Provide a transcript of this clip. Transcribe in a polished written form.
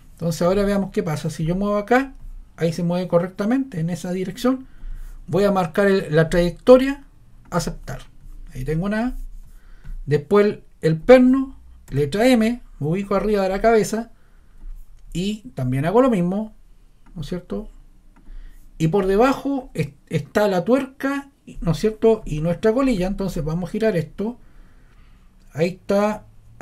Entonces ahora veamos qué pasa. Si yo muevo acá, ahí se mueve correctamente en esa dirección. Voy a marcar la trayectoria, aceptar. Ahí tengo una A. Después el perno, letra M, me ubico arriba de la cabeza y también hago lo mismo, ¿no es cierto? Y por debajo está la tuerca, ¿no es cierto? Y nuestra colilla. Entonces vamos a girar esto. Ahí está